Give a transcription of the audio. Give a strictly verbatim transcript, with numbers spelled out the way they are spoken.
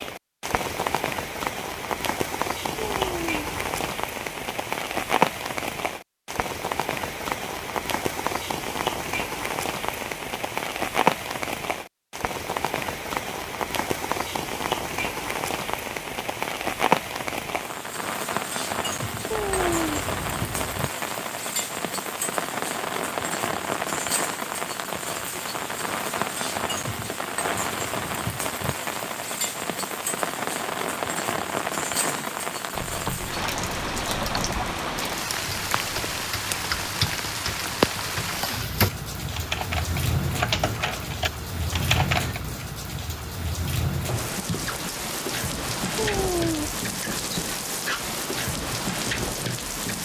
(no speech)